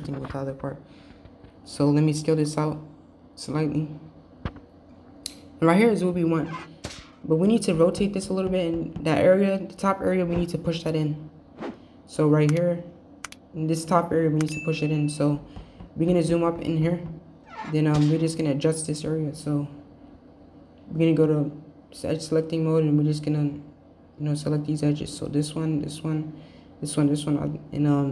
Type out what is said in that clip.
with the other part. So let me scale this out slightly. And right here is what we want. But we need to rotate this a little bit, and that area, the top area, we need to push that in. So right here, in this top area, we need to push it in. So we're gonna zoom up in here. Then we're just gonna adjust this area. So we're gonna go to edge selecting mode, and we're just gonna, you know, select these edges. So this one, this one, this one, this one, and